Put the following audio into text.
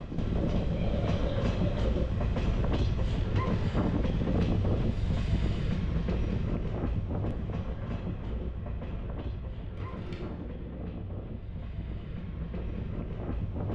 (no speech)